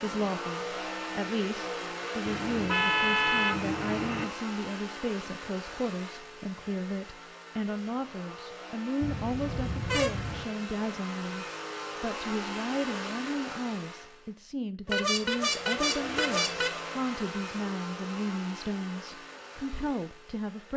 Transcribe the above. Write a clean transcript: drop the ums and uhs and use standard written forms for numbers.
is lawful. At least, it was really the first time that either had seen the other's face at close quarters and clear lit, and on Lawford's a moon almost at the full shone dazzlingly, but to his wide and wondering eyes it seemed that a radiance other than hers haunted these mounds and leaning stones, compelled to have a